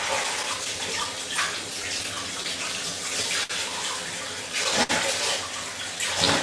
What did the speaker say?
(no speech)